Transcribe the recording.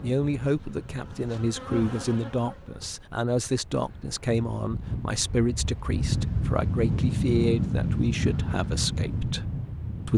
The only hope of the captain and his crew was in the darkness, and as this darkness came on, my spirits decreased, for I greatly feared that we should have escaped.